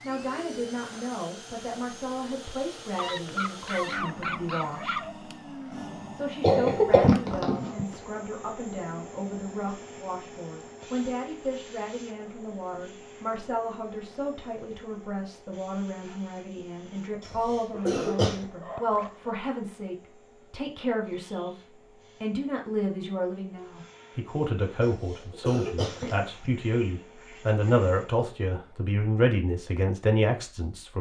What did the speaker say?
Now Dinah did not know but that Marcella had placed Raggedy in the cold hamper to be washed. So she soaked Raggedy well and scrubbed her up and down over the rough washboard. When Daddy fished Raggedy Ann from the water, Marcella hugged her so tightly to her breast the water ran from Raggedy Ann and dripped all over Marcella's apron. Well, for heaven's sake, take care of yourself, and do not live as you are living now. He quartered a cohort of soldiers at Puteoli and another at Ostia to be in readiness against any accidents from